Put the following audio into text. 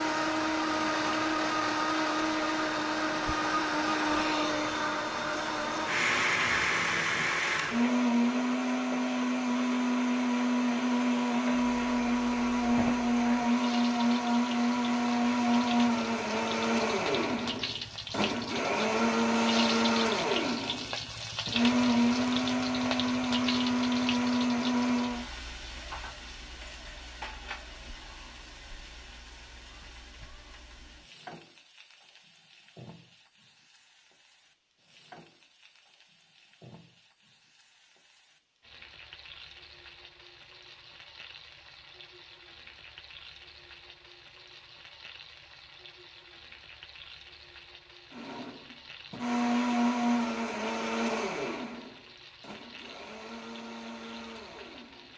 (no speech)